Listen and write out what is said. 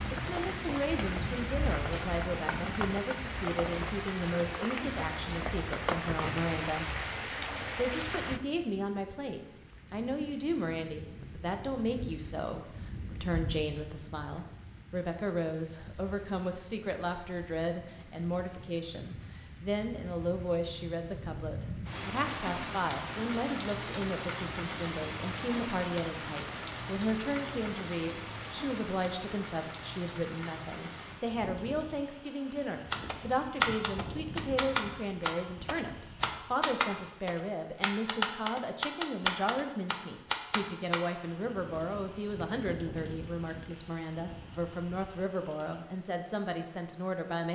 "It's my nuts and raisins from dinner," replied Rebecca, who never succeeded in keeping the most innocent action a secret from her Aunt Miranda. "They're just what you gave me on my plate." "I know you do, Mirandy, but that don't make you so," returned Jane with a smile. Rebecca rose, overcome with secret laughter, dread, and mortification. Then, in a low voice, she read the couplet. At 5:30, one might have looked in at the Simpsons' windows and seen the party at its height. When her turn came to read, she was obliged to confess that she had written nothing. "They had a real Thanksgiving dinner. The doctor gave them sweet potatoes and cranberries and turnips. Father sent a spare rib, and Mrs. Cobb a chicken and a jar of mincemeat." "He could get a wife in Riverboro if he was 130, remarked Miss Miranda, for from North Riverboro, and said somebody sent an order by mail.